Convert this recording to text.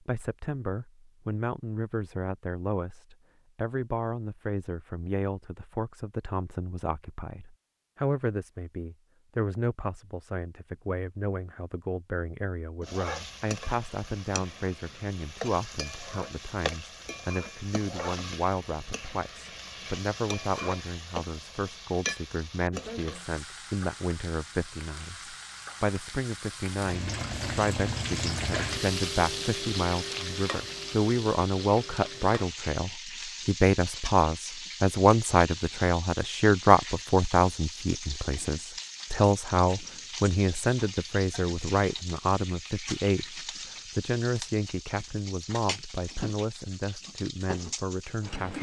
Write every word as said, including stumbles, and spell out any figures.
By September, when mountain rivers are at their lowest, every bar on the Fraser from Yale to the forks of the Thompson was occupied. However this may be, there was no possible scientific way of knowing how the gold-bearing area would run. I have passed up and down Fraser Canyon too often to count the times, and have canoed one wild rapid twice, but never without wondering how those first gold seekers managed the ascent in that winter of fifty-nine. By the spring of fifty-nine, dry bench diggings had extended back fifty miles from the river. Though we were on a well-cut bridle trail, he bade us pause, as one side of the trail had a sheer drop of four thousand feet in places. Tells how, when he ascended the Fraser with Wright in the autumn of fifty-eight, the generous Yankee captain was mobbed by penniless and destitute men for return passage